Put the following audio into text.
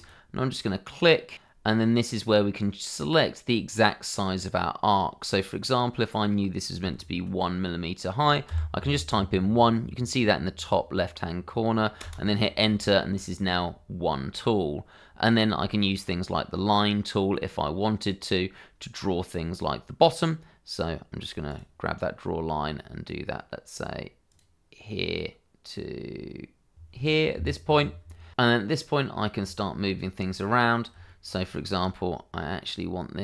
And I'm just going to click, and then this is where we can select the exact size of our arc. So for example, if I knew this was meant to be 1 millimeter high, I can just type in 1. You can see that in the top left hand corner, and then hit enter, and this is now one tool. And then I can use things like the line tool if I wanted to draw things like the bottom. So I'm just going to grab that draw line and do that, let's say here to here at this point. And then at this point I can start moving things around. So for example, I actually want